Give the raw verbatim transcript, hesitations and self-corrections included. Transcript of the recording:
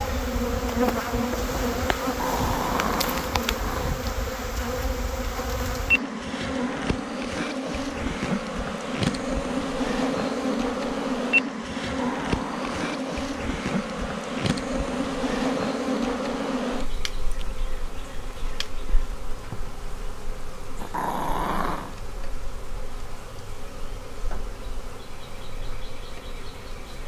(no speech)